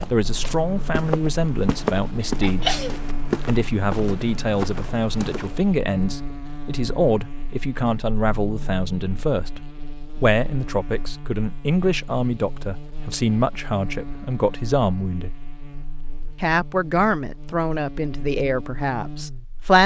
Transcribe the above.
There is a strong family resemblance about misdeeds, and if you have all the details of 1,000 at your finger ends, it is odd if you can't unravel the 1,001st. Where in the tropics could an English army doctor have seen much hardship and got his arm wounded? Cap or garment thrown up into the air, perhaps.